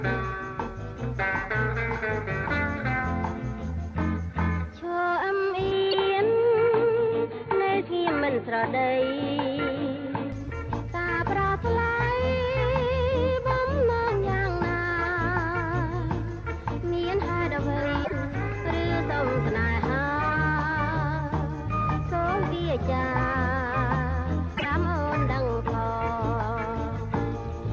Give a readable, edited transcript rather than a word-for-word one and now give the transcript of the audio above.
(no speech)